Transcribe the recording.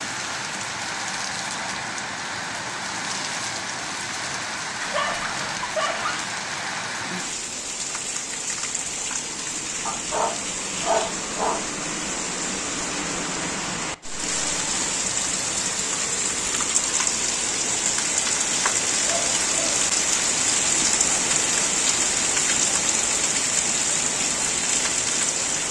(no speech)